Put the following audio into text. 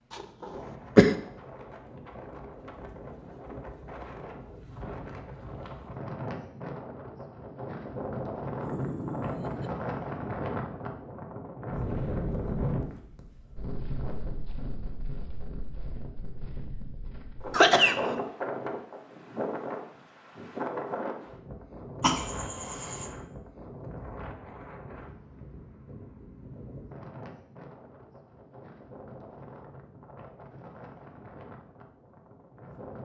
(no speech)